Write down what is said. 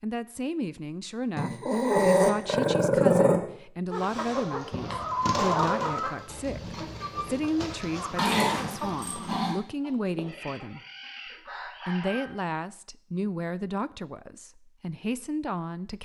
And that same evening, sure enough, they saw Chi-Chi's cousin and a lot of other monkeys, who had not yet got sick, sitting in the trees by the edge of the swamp, looking and waiting for them. And they at last knew where the doctor was, and hastened on to